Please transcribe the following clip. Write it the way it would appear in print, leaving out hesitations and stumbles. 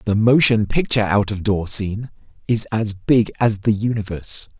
The motion picture out-of-door scene is as big as the universe.